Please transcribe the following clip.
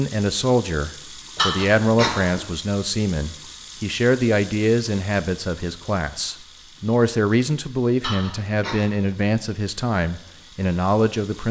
and a soldier, for the Admiral of France was no seaman, he shared the ideas and habits of his class, nor is there reason to believe him to have been in advance of his time in a knowledge of the